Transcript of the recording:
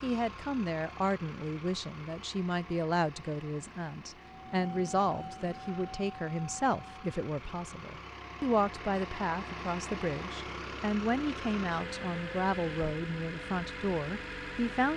He had come there ardently wishing that she might be allowed to go to his aunt, and resolved that he would take her himself if it were possible. He walked by the path across the bridge, and when he came out on the gravel road near the front door, he found